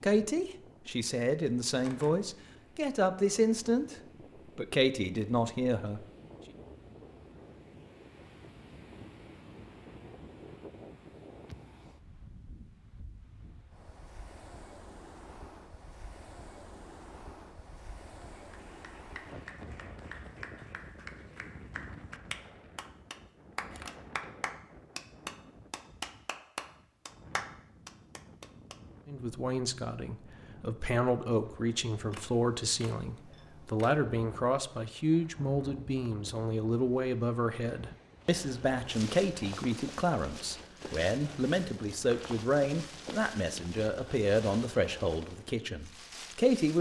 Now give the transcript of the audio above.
"Katie," she said in the same voice, "get up this instant." But Katie did not hear her. With wainscoting of paneled oak reaching from floor to ceiling, the latter being crossed by huge molded beams only a little way above her head. Mrs. Batch and Katie greeted Clarence, when, lamentably soaked with rain, that messenger appeared on the threshold of the kitchen. Katie was